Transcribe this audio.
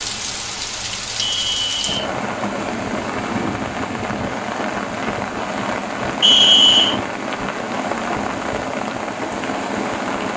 (no speech)